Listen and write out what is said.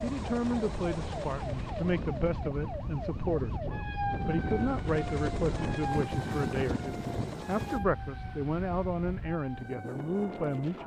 He determined to play the Spartan, to make the best of it and support her. But he could not write the requested good wishes for a day or two. After breakfast, they went out on an errand together, moved by a mutual